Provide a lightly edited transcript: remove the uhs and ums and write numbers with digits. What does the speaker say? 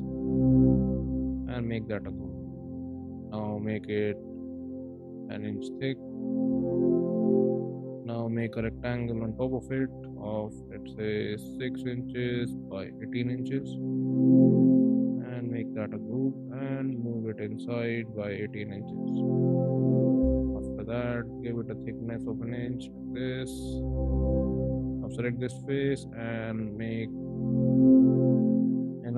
and make that a goal. Now make it an inch thick. Now make a rectangle on top of it of, let's say, 6 inches by 18 inches and make that a groove and move it inside by 18 inches. After that, give it a thickness of an inch like this. Now select this face and make